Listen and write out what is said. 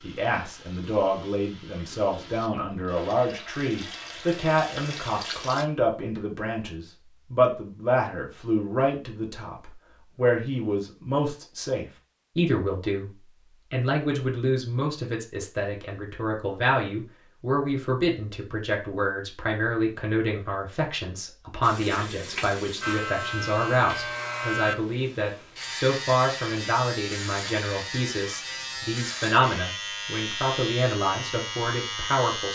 The ass and the dog laid themselves down under a large tree. The cat and the cock climbed up into the branches, but the latter flew right to the top, where he was most safe. Either will do, and language would lose most of its aesthetic and rhetorical value were we forbidden to project words primarily connoting our affections upon the objects by which the affections are aroused, as I believe that, so far from invalidating my general thesis, these phenomena, when properly analyzed, afford a powerful